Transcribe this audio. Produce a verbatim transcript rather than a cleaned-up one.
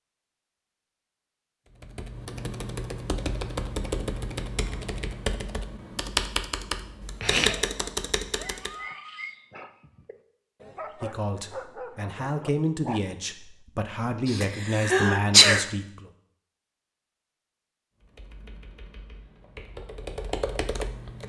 he called, and Hal came into the edge, but hardly recognized the man in street clothes.